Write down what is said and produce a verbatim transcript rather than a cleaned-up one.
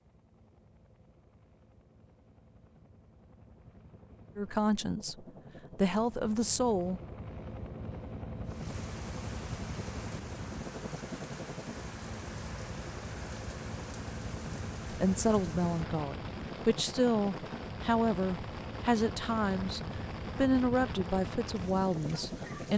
Your conscience, the health of the soul, and settled melancholy, which still, however, has at times been interrupted by fits of wildness, and